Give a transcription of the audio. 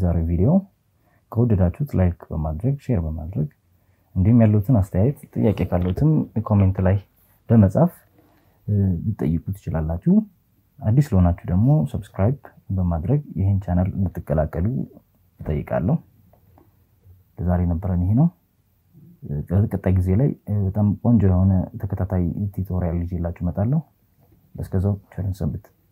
ዛሬ ቪዲዮ ከወደዳችሁት ላይክ በማድረግ ሼር በማድረግ እንዲሁም ያሉትን አስተያየት ጥያቄ ካሉትም ኮሜንት ላይ በመጻፍ ልትጠይቁት ትችላላችሁ አዲስ ለሆናችሁ ደግሞ ሰብስክራይብ በማድረግ ይሄን ቻናል እንድትቀላቀሉ እጠይቃለሁ ዛሬ ነበረን ይሄ ነው ቀጣይ ጊዜ ላይ በጣም ቆንጆ የሆነ ተከታታይ ቱቶሪያል ይዤላችሁ መጣለሁ እስከዛው ቸርን ሰንብቱ